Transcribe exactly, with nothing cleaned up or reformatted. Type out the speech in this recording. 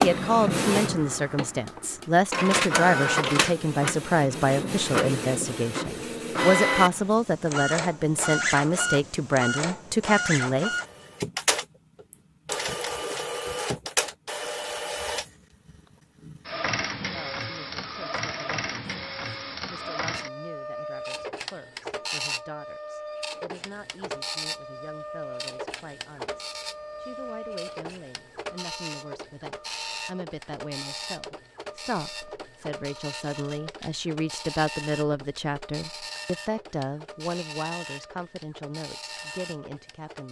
He had called to mention the circumstance, lest Mister Driver should be taken by surprise by official investigation. Was it possible that the letter had been sent by mistake to Brandon, to Captain Lake? Mister Larson knew that Driver's clerks were his daughters. It is not easy to meet with a young fellow that is quite honest. She's a wide-awake young lady, and nothing the worse for that. I'm a bit that way myself. Stop, said Rachel suddenly, as she reached about the middle of the chapter. The effect of one of Wilder's confidential notes getting into Captain